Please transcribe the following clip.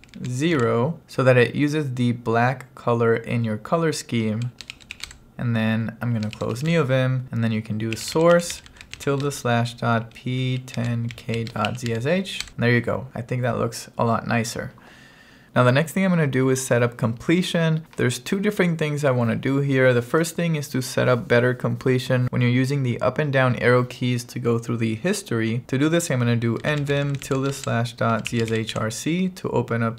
0 so that it uses the black color in your color scheme. And then I'm going to close NeoVim, and then you can do source ~p10k.zsh. And there you go. I think that looks a lot nicer. Now the next thing I'm going to do is set up completion. There's two different things I want to do here. The first thing is to set up better completion when you're using the up and down arrow keys to go through the history. To do this, I'm going to do nvim ~.zshrc to open up